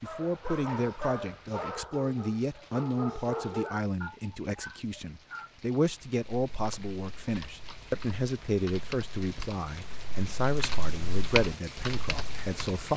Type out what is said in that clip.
before putting their project of exploring the yet unknown parts of the island into execution. They wished to get all possible work finished. The captain hesitated at first to reply, and Cyrus Harding regretted that Pencroft had so far